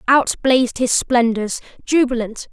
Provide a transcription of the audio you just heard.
outblazed his splendours, jubilant,